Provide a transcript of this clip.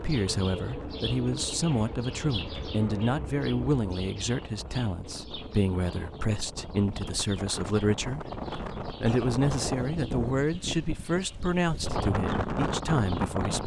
appears, however, that he was somewhat of a truant, and did not very willingly exert his talents, being rather pressed into the service of literature, and it was necessary that the words should be first pronounced to him each time before he spoke.